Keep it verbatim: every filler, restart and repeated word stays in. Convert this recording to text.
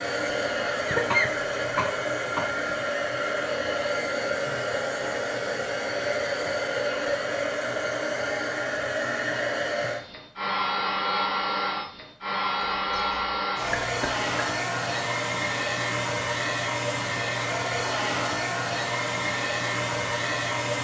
(no speech)